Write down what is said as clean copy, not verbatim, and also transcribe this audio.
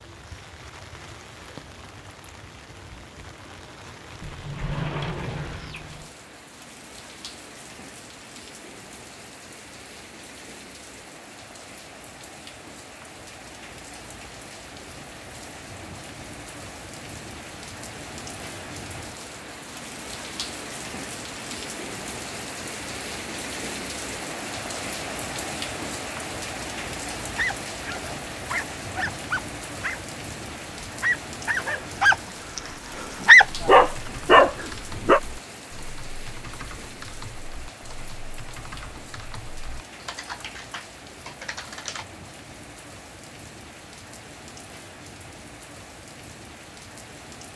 (no speech)